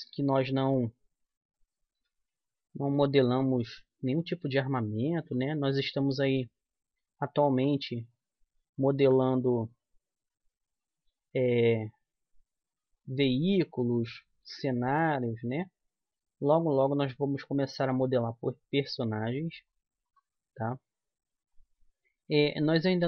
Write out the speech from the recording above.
que nós não modelamos nenhum tipo de armamento, né? Nós estamos aí atualmente modelando veículos, cenários, né? Logo nós vamos começar a modelar por personagens, tá? Nós ainda